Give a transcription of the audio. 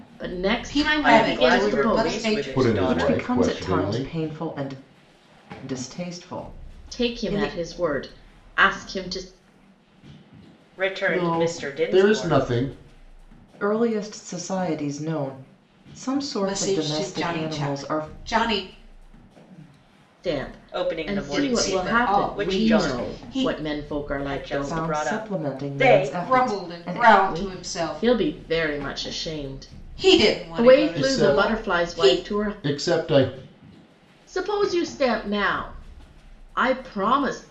But next time I begin to boast, it becomes at times painful and distasteful. Take him at his word. Ask him to... returned Mr. Dinsmore. There is nothing. Earliest societies known. Some sorts of domestic animals are... Johnny. Damp. Opening the morning paper. And see what will happen. We know what menfolk are like. Found supplementing man's efforts. Grumbled and growled to himself. He'll be very much ashamed. He didn't want to go. Away flew the butterfly's wife to her... Except I... Suppose you stamp now. I promise